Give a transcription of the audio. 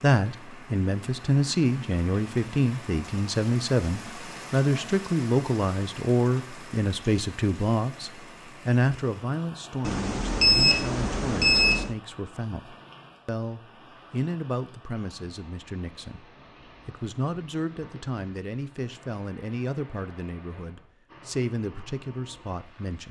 that, in Memphis, Tennessee, January 15, 1877, rather strictly localized or in a space of 2 blocks, and after a violent storm in which the wind fell in torrents, the snakes were found, fell in and about the premises of Mr. Nixon. It was not observed at the time that any fish fell in any other part of the neighborhood, save in the particular spot mentioned.